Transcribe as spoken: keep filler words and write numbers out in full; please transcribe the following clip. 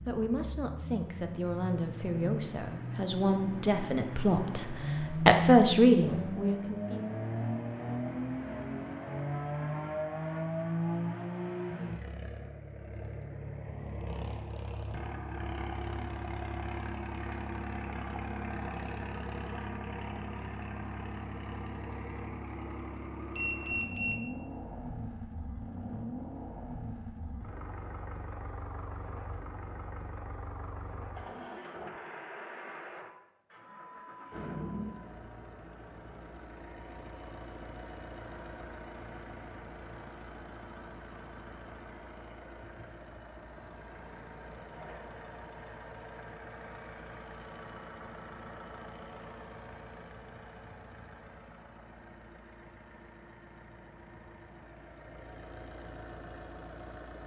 But we must not think that the Orlando Furioso has one definite plot. At first reading, we are confused.